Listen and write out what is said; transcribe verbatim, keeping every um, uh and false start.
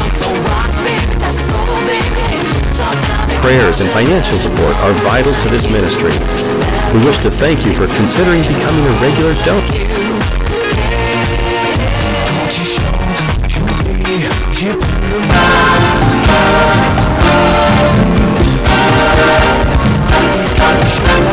Prayers and financial support are vital to this ministry. We wish to thank you for considering becoming a regular donor.